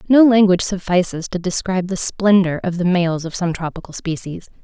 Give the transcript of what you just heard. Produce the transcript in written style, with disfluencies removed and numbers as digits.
No language suffices to describe the splendor of the males of some tropical species.